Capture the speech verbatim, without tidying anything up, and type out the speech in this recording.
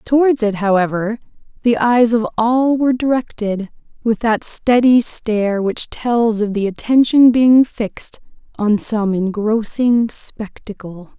Towards it, however, the eyes of all were directed, with that steady stare which tells of the attention being fixed on some engrossing spectacle.